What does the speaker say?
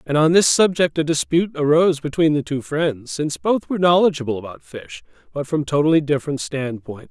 and on this subject a dispute arose between the two friends, since both were knowledgeable about fish, but from totally different standpoints.